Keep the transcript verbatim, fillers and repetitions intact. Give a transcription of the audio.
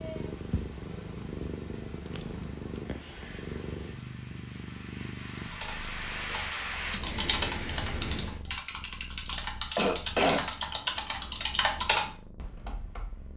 (no speech)